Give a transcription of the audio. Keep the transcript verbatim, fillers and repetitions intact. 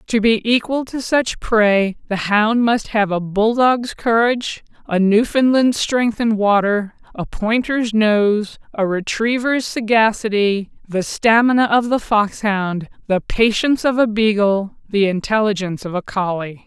To be equal to such prey, the hound must have a bulldog's courage, a Newfoundland's strength in water, a pointer's nose, a retriever's sagacity, the stamina of the foxhound, the patience of a beagle, the intelligence of a collie.